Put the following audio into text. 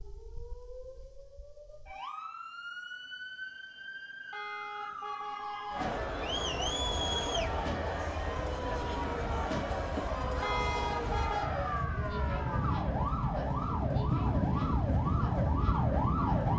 (no speech)